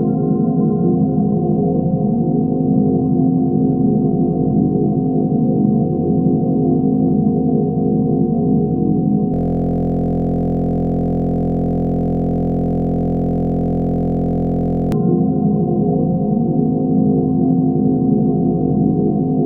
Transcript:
(no speech)